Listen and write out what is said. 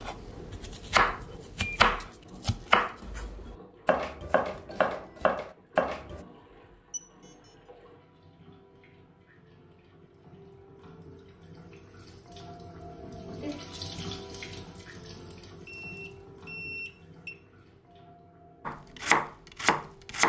(no speech)